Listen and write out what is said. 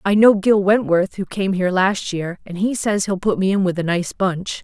I know Gil Wentworth, who came here last year, and he says he'll put me in with a nice bunch.